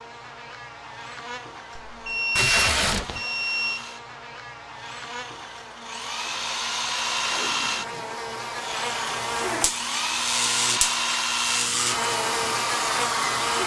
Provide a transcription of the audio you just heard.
(no speech)